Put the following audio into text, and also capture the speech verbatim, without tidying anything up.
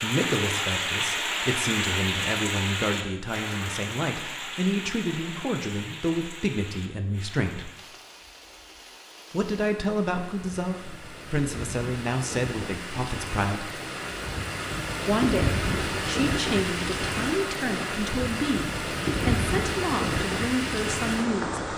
Nicholas felt this. It seemed to him that everyone regarded the Italian in the same light, and he treated him cordially, though with dignity and restraint. "What did I tell about Kutuzov?" Prince Vasily now said with a prophet's pride. "One day she changed a tiny turnip into a bee, and sent him off to bring her some news